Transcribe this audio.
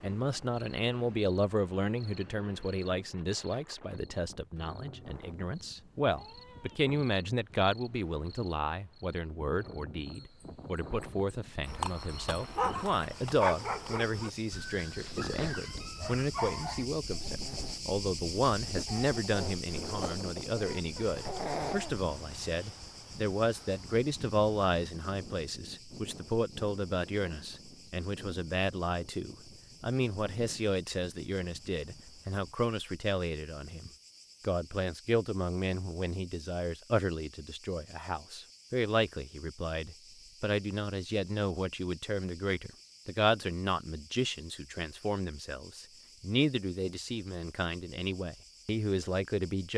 And must not an animal be a lover of learning who determines what he likes and dislikes by the test of knowledge and ignorance? Well, but can you imagine that God will be willing to lie, whether in word or deed, or to put forth a phantom of himself? Why, a dog, whenever he sees a stranger, is angry. When an acquaintance, he welcomes him, although the one has never done him any harm, nor the other any good. First of all, I said, there was that greatest of all lies in high places, which the poet told about Uranus, and which was a bad lie too. I mean what Hesiod says that Uranus did, and how Cronus retaliated on him. God plants guilt among men when he desires utterly to destroy a house. Very likely, he replied, but I do not as yet know what you would term the greater. The gods are not magicians who transform themselves, neither do they deceive mankind in any way. He who is likely to be